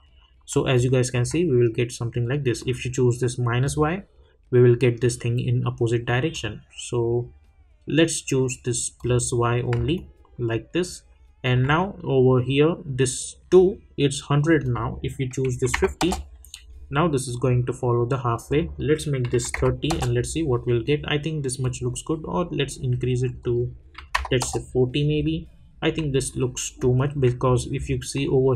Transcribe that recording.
So as you guys can see, we will get something like this. If you choose this -y, we will get this thing in opposite direction. So let's choose this +y only, like this. And now over here, this 2, it's 100 now. If you choose this 50, now this is going to follow the halfway. Let's make this 30 and let's see what we'll get. I think this much looks good, or let's increase it to, let's say 40 maybe. I think this looks too much, because if you see over